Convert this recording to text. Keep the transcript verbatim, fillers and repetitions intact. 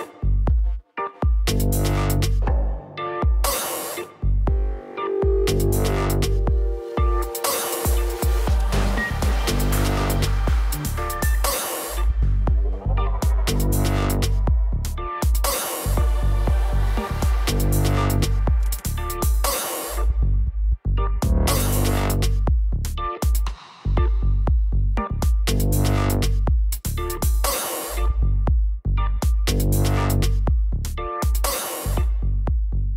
(no speech)